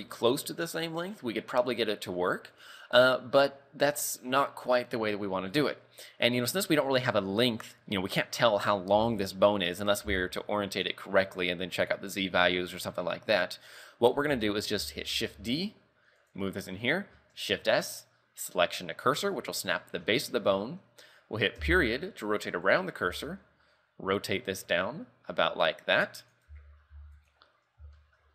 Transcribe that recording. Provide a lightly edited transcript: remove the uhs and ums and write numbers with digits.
close to the same length, we could probably get it to work, but that's not quite the way that we want to do it. And since we don't really have a length, we can't tell how long this bone is unless we were to orientate it correctly and then check out the Z values or something like that. What we're going to do is just hit Shift D, move this in here, Shift S, selection to cursor, which will snap the base of the bone. We'll hit period to rotate around the cursor, rotate this down about like that.